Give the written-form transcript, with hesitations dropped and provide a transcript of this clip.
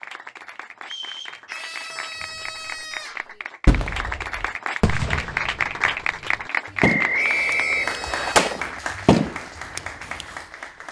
(no speech)